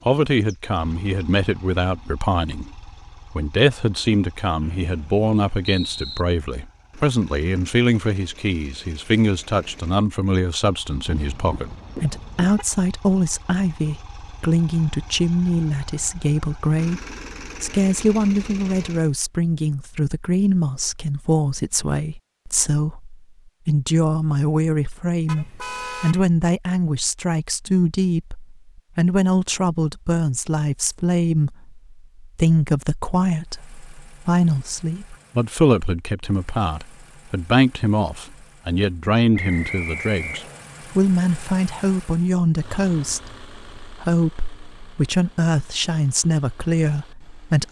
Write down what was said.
poverty had come, he had met it without repining. When death had seemed to come, he had borne up against it bravely. Presently, in feeling for his keys, his fingers touched an unfamiliar substance in his pocket. And outside all its ivy, clinging to chimney lattice gable grey, scarcely one little red rose springing through the green moss can force its way. So, endure my weary frame, and when thy anguish strikes too deep, and when all troubled burns life's flame, think of the quiet, final sleep. But Philip had kept him apart, had banked him off, and yet drained him to the dregs. Will man find hope on yonder coast? Hope which on earth shines never clear, and